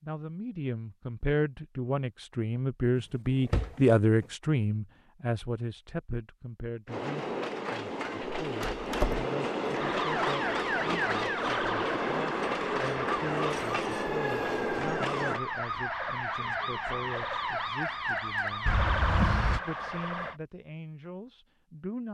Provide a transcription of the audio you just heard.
Now the medium compared to one extreme appears to be the other extreme, as what is tepid compared to heat as if anything corporeal existed in them. It would seem that the angels do not